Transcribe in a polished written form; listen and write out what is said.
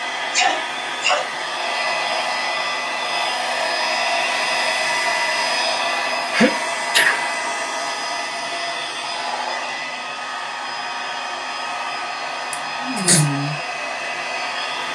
(no speech)